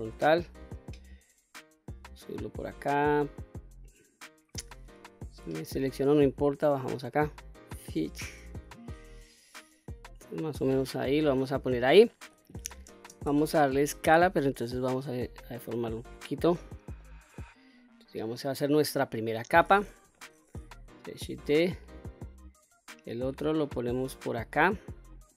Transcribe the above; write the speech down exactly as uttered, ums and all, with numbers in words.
frontal. Subirlo por acá. Si me selecciono no importa, bajamos acá. Fit. Más o menos ahí, lo vamos a poner ahí. Vamos a darle escala, pero entonces vamos a, a deformarlo un poquito. Entonces, digamos, va a ser nuestra primera capa. El otro lo ponemos por acá.